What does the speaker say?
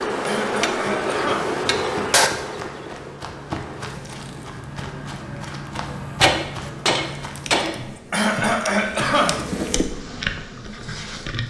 (no speech)